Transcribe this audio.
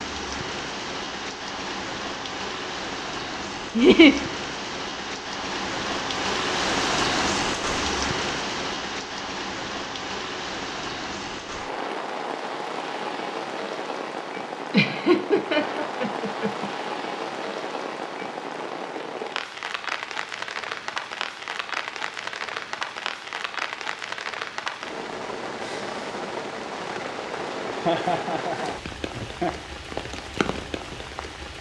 Ha ha ha ha.